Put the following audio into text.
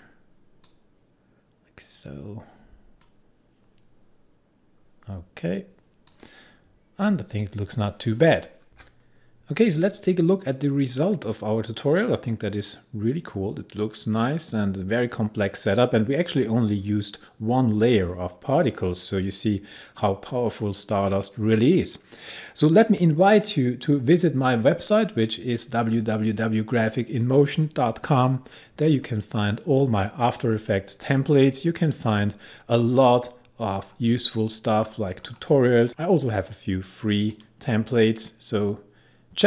like so. Okay, and I think it looks not too bad. Okay, so let's take a look at the result of our tutorial. I think that is really cool. It looks nice and a very complex setup, and we actually only used one layer of particles, so you see how powerful Stardust really is. So let me invite you to visit my website, which is www.graphicinmotion.com. There you can find all my After Effects templates. You can find a lot of useful stuff like tutorials. I also have a few free templates, so